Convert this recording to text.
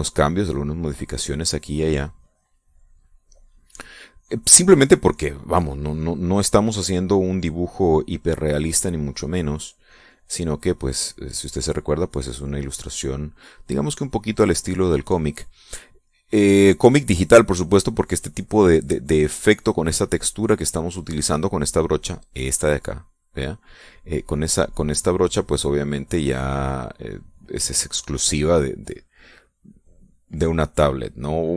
cambios, algunas modificaciones aquí y allá. Simplemente porque, vamos, no estamos haciendo un dibujo hiperrealista ni mucho menos, sino que, pues, si usted se recuerda, pues es una ilustración, digamos que un poquito al estilo del cómic. Cómic digital, por supuesto, porque este tipo de efecto con esta textura que estamos utilizando con esta brocha, esta de acá, ¿vea? Con esta brocha, pues obviamente ya es exclusiva de una tablet, ¿no?